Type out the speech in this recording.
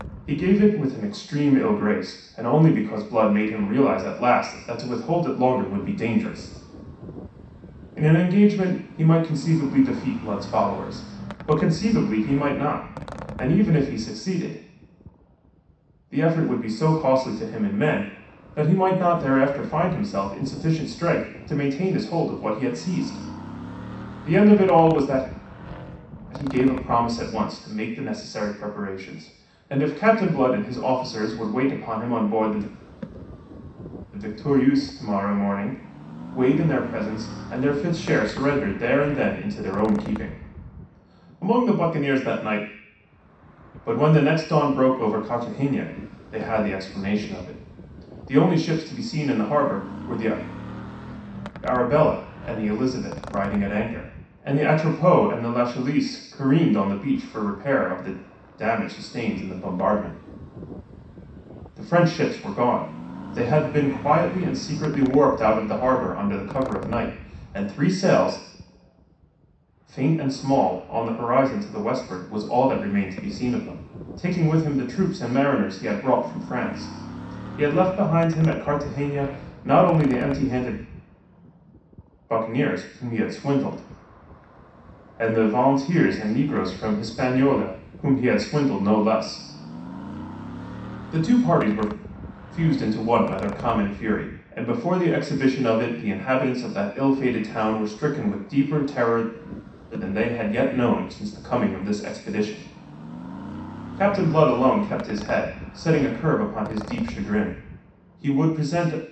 He gave it with an extreme ill grace, and only because blood made him realize at last that to withhold it longer would be dangerous. In an engagement, he might conceivably defeat Blood's followers, but conceivably he might not, and even if he succeeded, the effort would be so costly to him in men that he might not thereafter find himself in sufficient strength to maintain his hold of what he had seized. The end of it all was that he gave a promise at once to make the necessary preparations, and if Captain Blood and his officers would wait upon him on board the Victorieuse tomorrow morning, weighed in their presence, and their 5th share surrendered there and then into their own keeping. Among the buccaneers that night, but when the next dawn broke over Cartagena, they had the explanation of it. The only ships to be seen in the harbor were the Arabella and the Elizabeth riding at anchor, and the Atropos and the La Chalice careened on the beach for repair of the damage sustained in the bombardment. The French ships were gone. They had been quietly and secretly warped out of the harbor under the cover of night, and 3 sails, faint and small, on the horizon to the westward was all that remained to be seen of them, taking with him the troops and mariners he had brought from France. He had left behind him at Cartagena not only the empty-handed buccaneers whom he had swindled, and the volunteers and Negroes from Hispaniola whom he had swindled no less. The 2 parties were fused into one by their common fury, and before the exhibition of it, the inhabitants of that ill-fated town were stricken with deeper terror than they had yet known since the coming of this expedition. Captain Blood alone kept his head, setting a curb upon his deep chagrin. He would present